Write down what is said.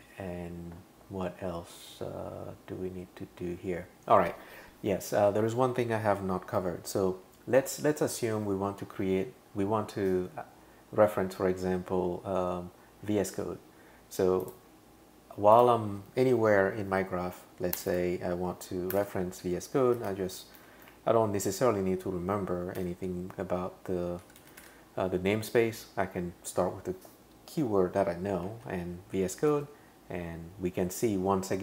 And what else do we need to do here? All right, yes, there is one thing I have not covered. So let's assume we want to reference, for example, VS Code. So while I'm anywhere in my graph, let's say I want to reference VS Code, I don't necessarily need to remember anything about the namespace. I can start with the keyword that I know and VS Code, and we can see once again